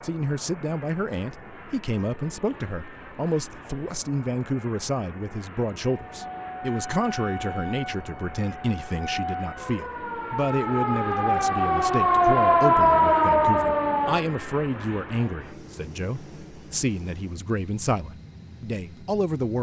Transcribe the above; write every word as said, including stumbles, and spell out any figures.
Seeing her sit down by her aunt, he came up and spoke to her, almost thrusting Vancouver aside with his broad shoulders. It was contrary to her nature to pretend anything she did not feel, but it would nevertheless be a mistake to quarrel openly with Vancouver. "I am afraid you are angry," said Joe, seeing that he was grave and silent. "Nay, all over the world